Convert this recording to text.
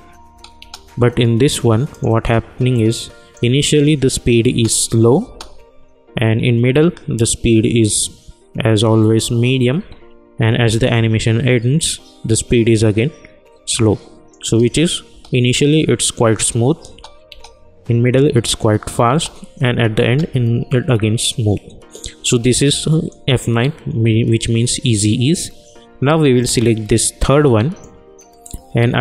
But in this one, what happening is initially the speed is slow, and in middle the speed is as always medium, and as the animation ends the speed is again slow. So which is initially it's quite smooth, in middle it's quite fast, and at the end it again smooth. So this is F9, which means easy ease. Now we will select this third one, and